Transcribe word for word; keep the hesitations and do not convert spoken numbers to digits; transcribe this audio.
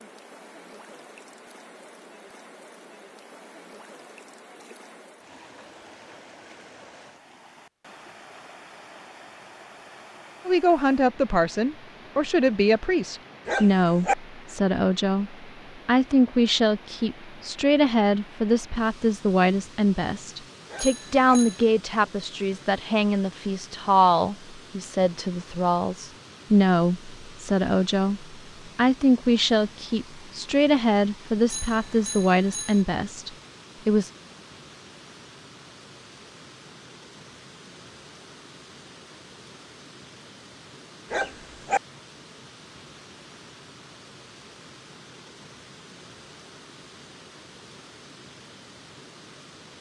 We go hunt up the parson, or should it be a priest? No, said Ojo. I think we shall keep straight ahead, for this path is the widest and best. Take down the gay tapestries that hang in the feast hall, he said to the thralls. No, said Ojo. I think we shall keep straight ahead, for this path is the widest and best. It was